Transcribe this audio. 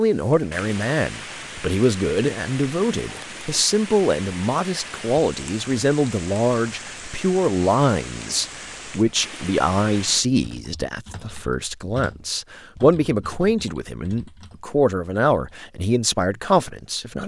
an ordinary man, but he was good and devoted. His simple and modest qualities resembled the large, pure lines which the eye seized at the first glance. One became acquainted with him in a quarter of an hour, and he inspired confidence, if not